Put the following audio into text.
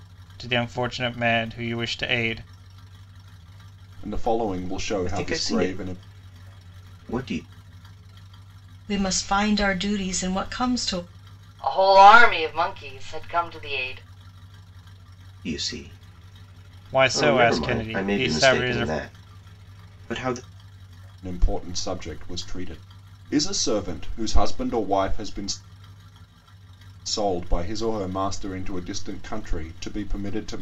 to the unfortunate man who you wish to aid. And the following will show how this grave and... What do you... We must find our duties and what comes to... A whole army of monkeys had come to the aid. You see. Why so, asked Kennedy. I may be mistaken in that. But how the... An important subject was treated. Is a servant whose husband or wife has been sold by his or her master into a distant country to be permitted to